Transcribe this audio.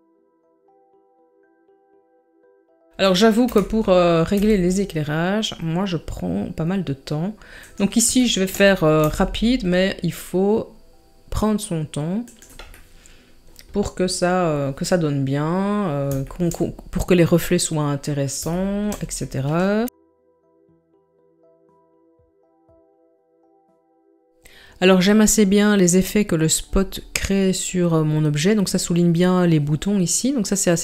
Alors j'avoue que pour régler les éclairages, moi je prends pas mal de temps. Donc ici je vais faire rapide, mais il faut prendre son temps pour que ça donne bien, pour que les reflets soient intéressants, etc. Alors j'aime assez bien les effets que le spot crée sur mon objet, donc ça souligne bien les boutons ici, donc ça c'est assez